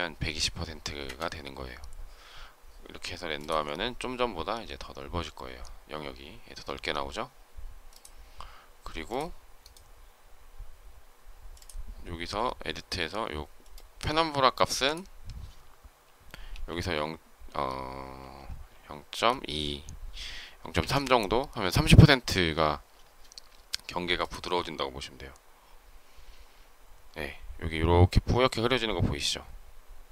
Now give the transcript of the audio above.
120%가 되는 거예요. 이렇게 해서 렌더하면은 좀 전보다 이제 더 넓어질 거예요. 영역이 더 넓게 나오죠. 그리고 여기서 에디트에서 요 페넘브라 값은 여기서 0.2, 0.3 정도 하면 30%가 경계가 부드러워진다고 보시면 돼요. 네, 여기 이렇게 뿌옇게 흐려지는 거 보이시죠?